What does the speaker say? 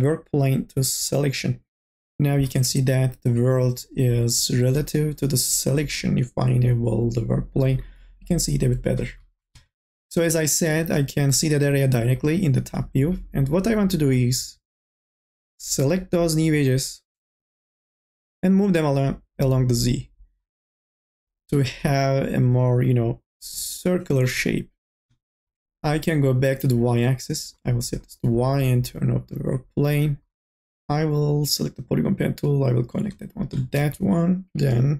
work plane to selection. Now you can see that the world is relative to the selection. If I enable the work plane, you can see it a bit better. So as I said, I can see that area directly in the top view. And what I want to do is select those new edges and move them along the Z to have a more, circular shape. I can go back to the Y-axis. I will set this to Y and turn off the work plane. I will select the polygon pen tool. I will connect that one to that one. Then